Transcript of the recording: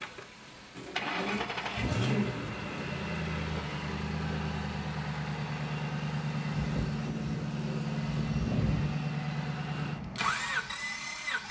(no speech)